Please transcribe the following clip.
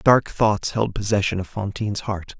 Dark thoughts held possession of Fantine's heart.